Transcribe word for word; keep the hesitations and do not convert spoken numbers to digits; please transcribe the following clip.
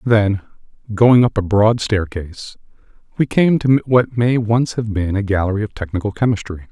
Then, going up a broad staircase, we came to what may once have been a gallery of technical chemistry.